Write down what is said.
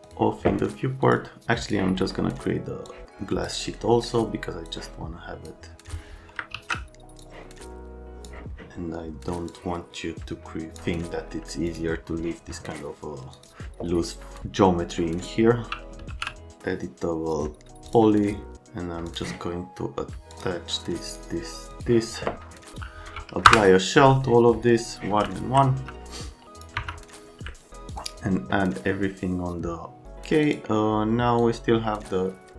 off in the viewport. Actually, I'm just gonna create a glass sheet also because I just want to have it, and I don't want you to think that it's easier to leave this kind of loose geometry in here. Editable poly, and I'm just going to attach this, apply a shell to all of this, 1 and 1, and add everything on the. Okay, now we still have the